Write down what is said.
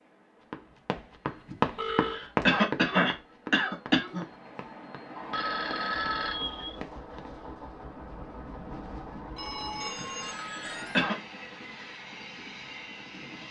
(no speech)